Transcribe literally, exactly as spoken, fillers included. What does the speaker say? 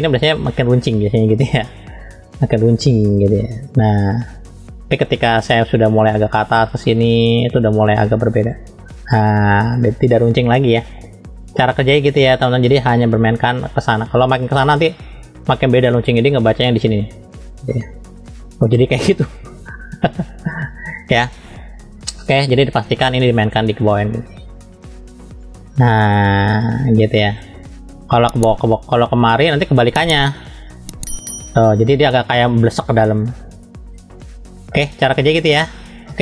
Ini biasanya makan runcing biasanya gitu ya, makan runcing gitu ya. Nah, tapi ketika saya sudah mulai agak ke atas ke sini, itu udah mulai agak berbeda. Nah, tidak runcing lagi ya. Cara kerjanya gitu ya teman-teman. Jadi hanya bermainkan ke sana. Kalau makin ke sana nanti makin beda runcing. Jadi ngebacanya di sini. Gitu ya. Oh, jadi kayak gitu. Ya. Oke, jadi dipastikan ini dimainkan di kebawahan gitu. Nah, gitu ya. Kalau ke bawah, ke bawah, kalau kemari nanti kebalikannya. Oh, jadi dia agak kayak blesek ke dalam. Oke, cara kerja gitu ya.